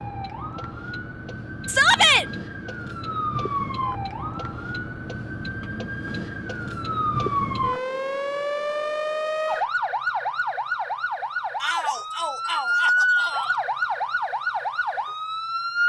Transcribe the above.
Stop it!